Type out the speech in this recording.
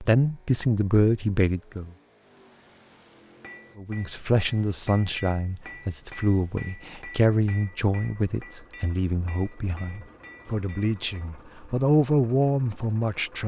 Then, kissing the bird, he bade it go. Her wings flashed in the sunshine as it flew away, carrying joy with it and leaving hope behind. For the bleaching, but over warm for much